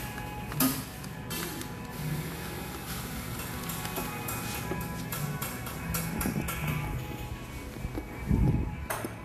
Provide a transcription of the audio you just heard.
(no speech)